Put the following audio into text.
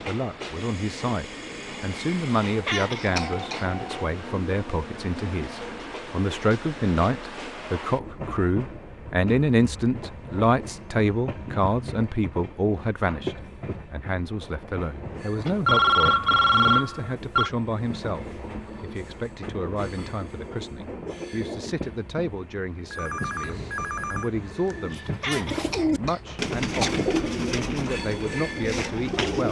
The luck was on his side, and soon the money of the other gamblers found its way from their pockets into his. On the stroke of midnight, the cock crew, and in an instant, lights, table, cards and people all had vanished, and Hans was left alone. There was no help for it, and the minister had to push on by himself. If he expected to arrive in time for the christening, he used to sit at the table during his servants' meals, and would exhort them to drink much and often, thinking that they would not be able to eat as well